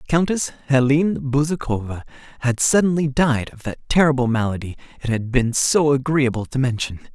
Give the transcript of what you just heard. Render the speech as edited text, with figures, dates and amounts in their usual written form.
Countess Helene Bezukhova had suddenly died of that terrible malady it had been so agreeable to mention.